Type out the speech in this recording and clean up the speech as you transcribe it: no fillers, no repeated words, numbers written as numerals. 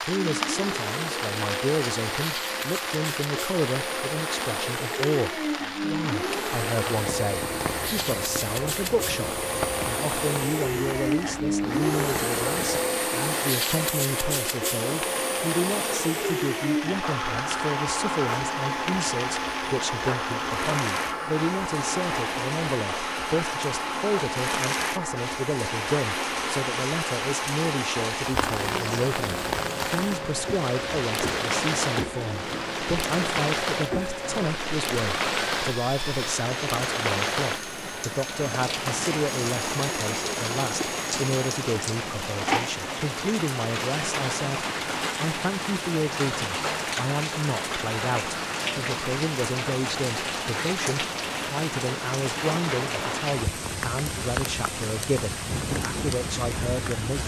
Cleaners sometimes, when my door was opened, looked in from the corridor with an expression of awe. "Why," I heard one say, "he's got a cell like a bookshop," and offering you on your release this illuminated address and the accompanying purse of gold, we do not seek to give you recompense for the sufferings and insults which have been heaped upon you. They do not insert it as an envelope, but just fold it in and fasten it with a little gun, so that the letter is nearly sure to be torn in the opening. Friends prescribed a letter in seaside form, but I felt that the best tonic was work. It arrived of itself about 1 o'clock. The doctor had considerately left my case to the last, in order to give me proper attention. Concluding my address, I said, "I thank you for your greeting. I am not played out. The prison was engaged in devotion, plighted an hour's grinding of Italian, and read a chapter of Gibbon, after which I heard the most